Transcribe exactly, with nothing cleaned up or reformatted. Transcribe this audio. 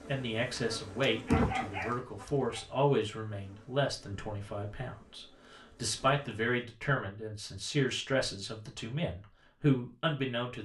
and the excess of weight due to the vertical force always remained less than twenty-five pounds, despite the very determined and sincere stresses of the two men, who, unbeknown to